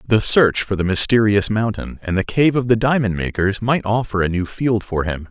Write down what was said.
The search for the mysterious mountain and the Cave of the Diamond Makers might offer a new field for him.